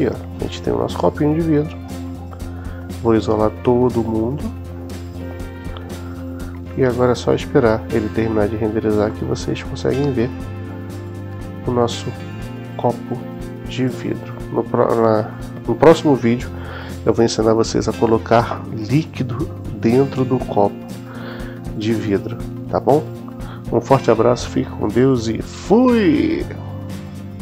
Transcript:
Aqui, ó, a gente tem o nosso copinho de vidro. Vou isolar todo mundo. E agora é só esperar ele terminar de renderizar que vocês conseguem ver o nosso copo de vidro. No próximo vídeo eu vou ensinar vocês a colocar líquido dentro do copo de vidro, tá bom? Um forte abraço, fique com Deus e fui!